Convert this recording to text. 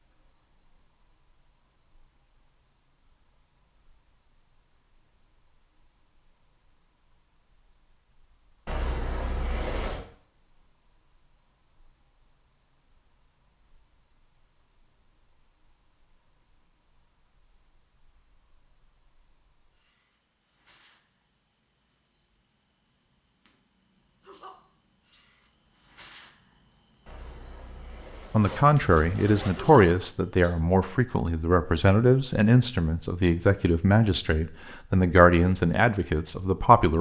On the contrary, it is notorious that they are more frequently the representatives and instruments of the executive magistrate than the guardians and advocates of the popular